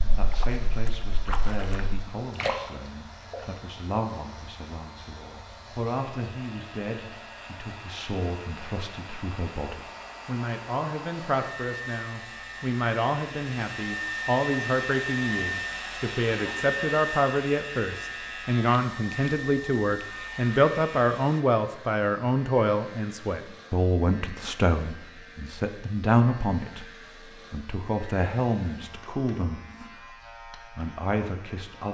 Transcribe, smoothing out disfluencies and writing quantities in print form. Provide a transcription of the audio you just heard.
That same place was the fair Lady Colombe slain, that was love unto Sir Lancelot. For after he was dead, he took his sword and thrust it through her body. We might all have been prosperous now. We might all have been happy all these heartbreaking years if we had accepted our poverty at first and gone contentedly to work and built up our own wealth by our own toil and sweat. They all went to the stone and set them down upon it, and took off their helms to cool them, and either kissed other